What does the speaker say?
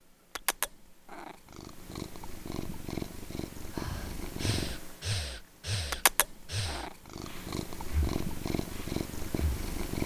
(no speech)